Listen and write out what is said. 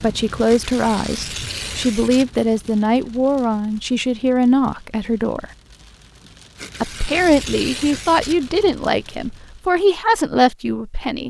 but she closed her eyes. She believed that as the night wore on, she should hear a knock at her door. "Apparently he thought you didn't like him, for he hasn't left you a penny.